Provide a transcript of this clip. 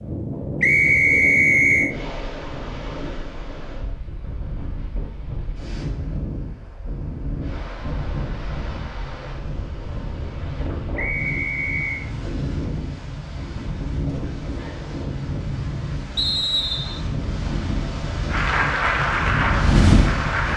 (no speech)